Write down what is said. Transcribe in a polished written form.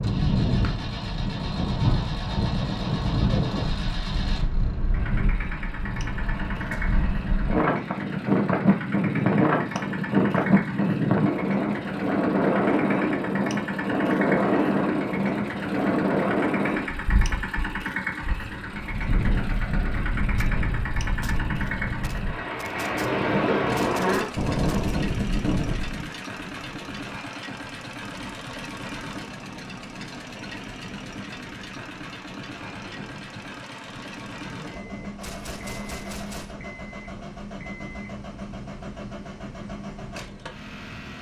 (no speech)